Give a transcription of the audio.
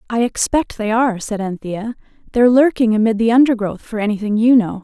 "I expect they are," said Anthea. "They're lurking amid the undergrowth for anything you know."